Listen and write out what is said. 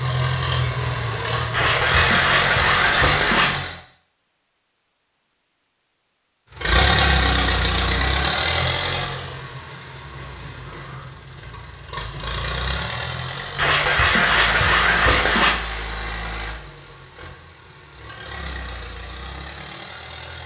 (no speech)